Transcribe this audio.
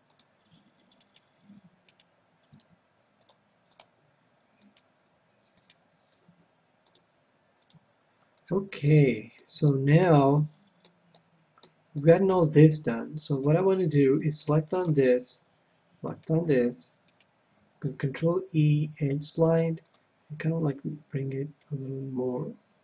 Okay, so now we've gotten all this done. So what I want to do is select on this, Control E and slide, and kind of like bring it a little more